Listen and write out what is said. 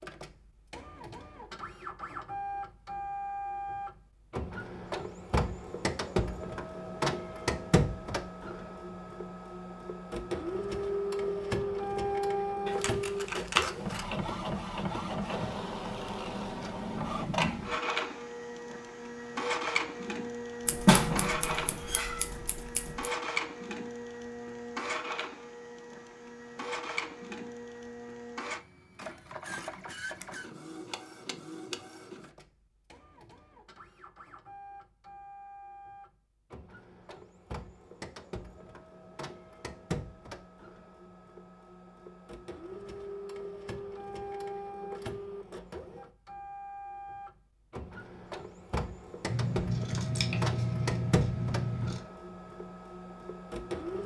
(no speech)